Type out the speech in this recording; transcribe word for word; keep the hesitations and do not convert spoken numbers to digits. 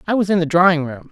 I was in the drawing room.